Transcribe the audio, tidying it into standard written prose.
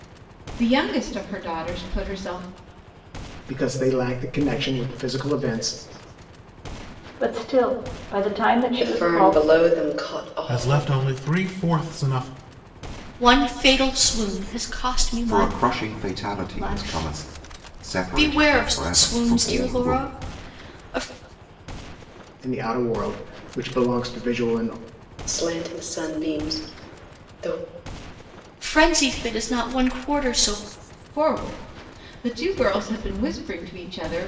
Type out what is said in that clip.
The youngest of her daughters put herself... because they lacked the connection with physical events. But still, by the time that she was fern below them cut off... has left only 3/4 enough. One fatal swoon has cost me my... for a crushing fatality has cometh. Beware of swoons, dear Laura. In the outer world, which belongs to visual and... slanting sunbeams, though... frenzy fit is not 1/4 so forward. The two girls had been whispering to each other